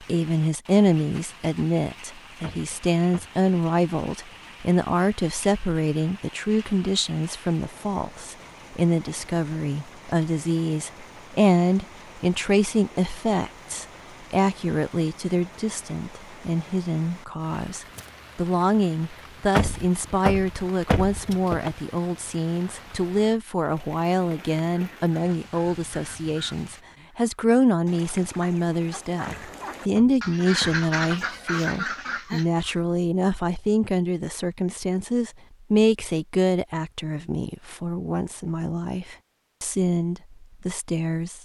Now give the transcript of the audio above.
Even his enemies admit that he stands unrivaled in the art of separating the true conditions from the false in the discovery of disease and in tracing effects accurately to their distant and hidden cause. The longing thus inspired to look once more at the old scenes, to live for a while again among the old associations, has grown on me since my mother's death. The indignation that I feel, naturally enough, I think, under the circumstances, makes a good actor of me for once in my life. Ascend the stairs